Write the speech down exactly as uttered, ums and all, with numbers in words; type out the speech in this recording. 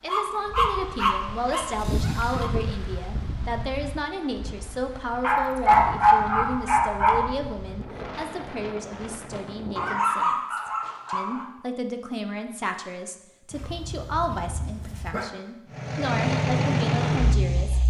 It has long been an opinion, well established all over India, that there is not a nature so powerful remedy for removing the sterility of women as the prayers of these sturdy, naked saints. Women, like the declaimer and satirist, to paint you all vice and imperfection, nor, like the veiled conjurers,